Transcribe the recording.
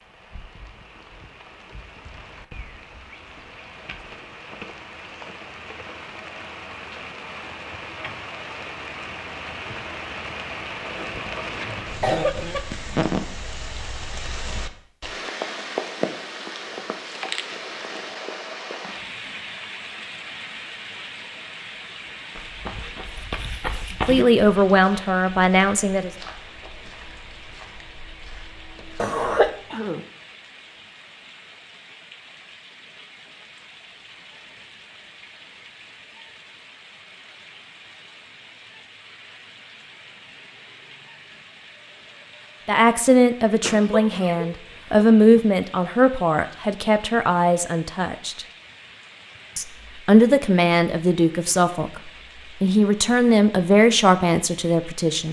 Completely overwhelmed her by announcing that his The accident of a trembling hand, of a movement on her part, had kept her eyes untouched. Under the command of the Duke of Suffolk, and he returned them a very sharp answer to their petition.